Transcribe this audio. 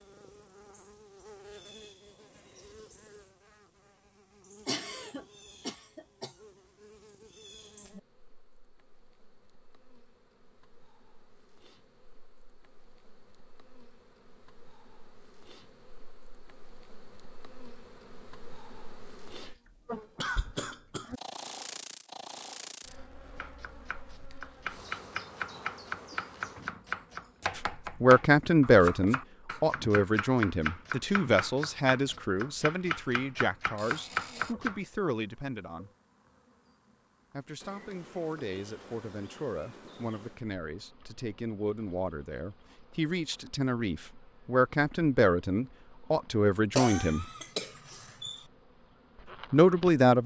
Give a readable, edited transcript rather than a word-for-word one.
where Captain Brereton ought to have rejoined him. The two vessels had as crew 73 jack-tars who could be thoroughly depended on. After stopping 4 days at Fortaventura, one of the Canaries, to take in wood and water there, he reached Teneriffe, where Captain Brereton ought to have rejoined him, notably that of